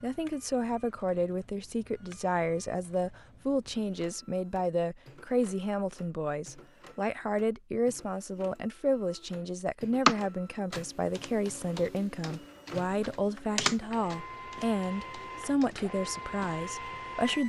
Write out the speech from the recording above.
Nothing could so have accorded with their secret desires as the fool changes made by the crazy Hamilton boys. Light-hearted, irresponsible, and frivolous changes that could never have been compassed by the Careys' slender income. Wide, old-fashioned hall, and, somewhat to their surprise, ushered